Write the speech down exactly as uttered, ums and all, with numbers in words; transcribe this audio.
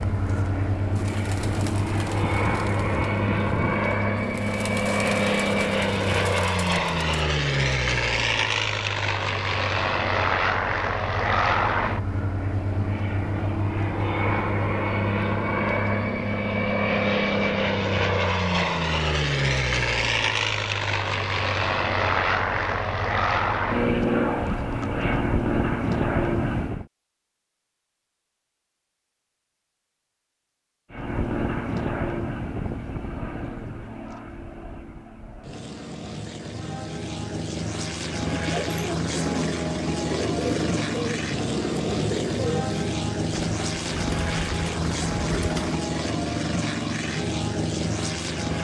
(no speech)